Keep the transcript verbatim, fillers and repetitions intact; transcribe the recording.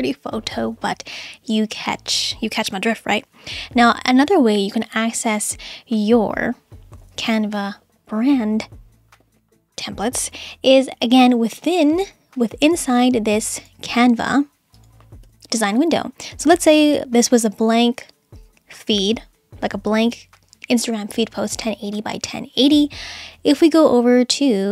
pretty photo, but you catch you catch my drift, right? Now, another way you can access your Canva brand templates is again within with inside this Canva design window. So let's say this was a blank feed, like a blank Instagram feed post ten eighty by ten eighty. If we go over to